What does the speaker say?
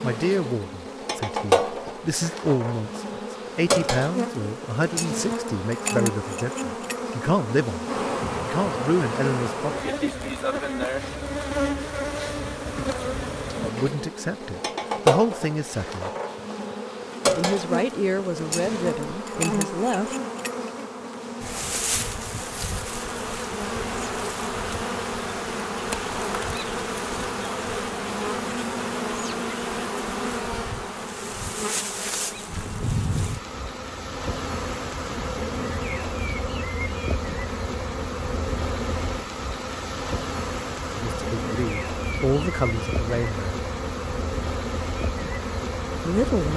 "My dear Warden," said he, "this is all nonsense. £80 or 160 makes very little difference. You can't live on it. You can't ruin Eleanor's pocket." Get these bees up in there. I wouldn't accept it. The whole thing is settled. In his right ear was a red ribbon, in his left all the colours of the rainbow. Little